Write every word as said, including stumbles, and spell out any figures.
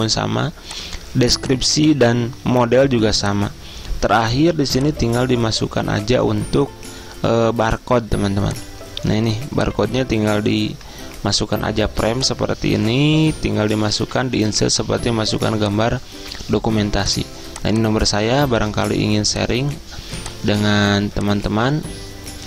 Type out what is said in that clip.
sama, deskripsi dan model juga sama. Terakhir di sini tinggal dimasukkan aja untuk e, barcode teman-teman. Nah ini barcode-nya tinggal dimasukkan aja frame seperti ini, tinggal dimasukkan di insert seperti masukkan gambar dokumentasi. Nah ini nomor saya, barangkali ingin sharing dengan teman-teman.